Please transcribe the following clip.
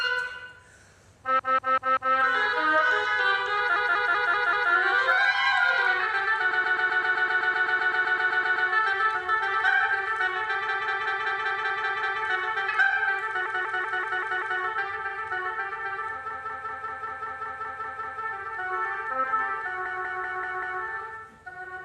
(no speech)